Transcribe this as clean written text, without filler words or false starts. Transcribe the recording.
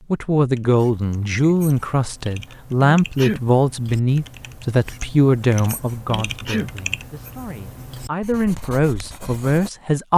What were the golden, jewel-encrusted, lamp-lit vaults beneath to that pure dome of God's building? The story, either in prose or verse, has